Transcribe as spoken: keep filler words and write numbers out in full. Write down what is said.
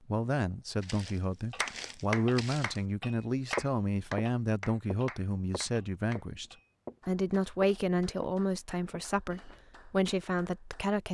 "Well then," said Don Quixote, "while we're mounting, you can at least tell me if I am that Don Quixote whom you said you vanquished." And did not waken until almost time for supper, when she found that Caraquet